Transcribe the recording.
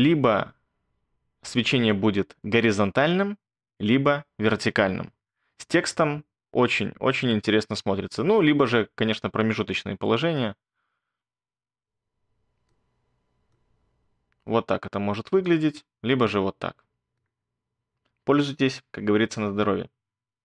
либо свечение будет горизонтальным, либо вертикальным. С текстом очень-очень интересно смотрится. Ну, либо же, конечно, промежуточные положения. Вот так это может выглядеть, либо же вот так. Пользуйтесь, как говорится, на здоровье.